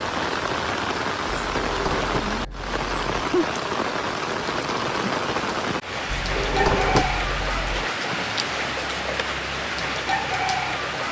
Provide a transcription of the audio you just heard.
(no speech)